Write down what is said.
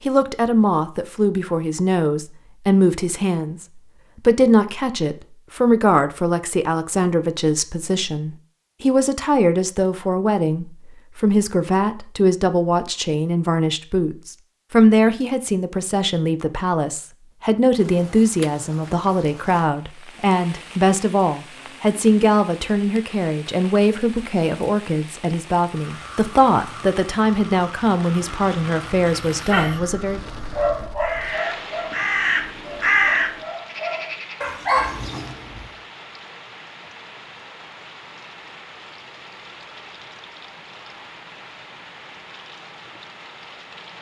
He looked at a moth that flew before his nose and moved his hands, but did not catch it from regard for Alexey Alexandrovitch's position. He was attired as though for a wedding, from his cravat to his double watch chain and varnished boots. From there he had seen the procession leave the palace, had noted the enthusiasm of the holiday crowd, and, best of all, had seen Galva turn in her carriage and wave her bouquet of orchids at his balcony. The thought that the time had now come when his part in her affairs was done was a very...